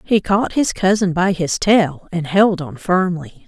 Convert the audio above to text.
He caught his cousin by his tail and held on firmly.